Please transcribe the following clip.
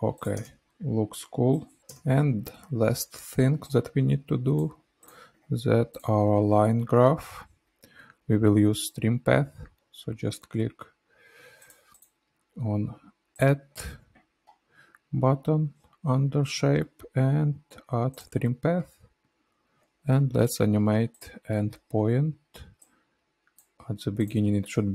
Okay, looks cool. And last thing that we need to do, that our line graph, we will use stream path. So just click on add button under shape and add stream path. And let's animate endpoint. At the beginning it should